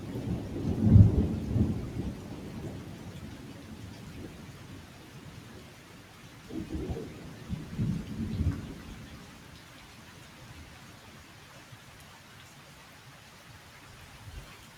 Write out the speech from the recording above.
(no speech)